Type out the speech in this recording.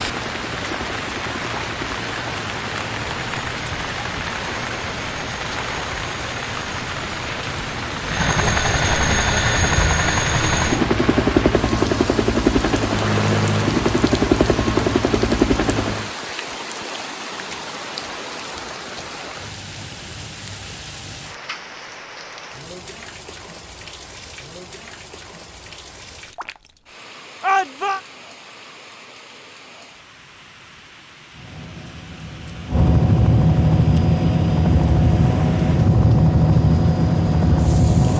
(no speech)